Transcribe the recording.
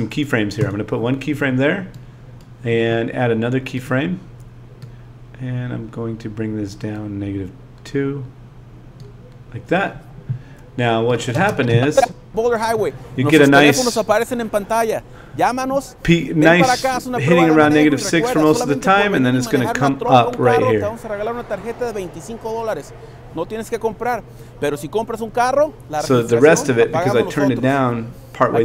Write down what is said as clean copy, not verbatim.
some keyframes here. I'm going to put one keyframe there and add another keyframe, and I'm going to bring this down -2 like that. Now what should happen is Boulder Highway. You get a nice hitting around -6 for most of the time, and then it's going to come up right here. So the rest of it, because I turned it down partway